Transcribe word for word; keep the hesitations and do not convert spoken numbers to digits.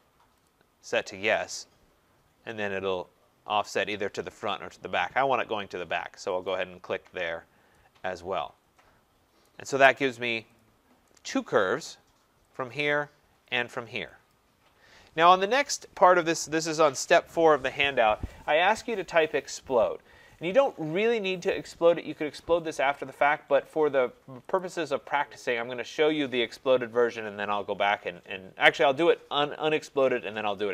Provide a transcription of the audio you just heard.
set to yes, and then it'll offset either to the front or to the back. I want it going to the back, so I'll go ahead and click there as well. And so that gives me two curves from here and from here. Now on the next part of this, this is on step four of the handout, I ask you to type explode. And you don't really need to explode it. You could explode this after the fact, but for the purposes of practicing, I'm going to show you the exploded version, and then I'll go back and, and actually I'll do it un unexploded, and then I'll do it